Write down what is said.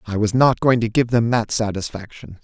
I was not going to give them that satisfaction.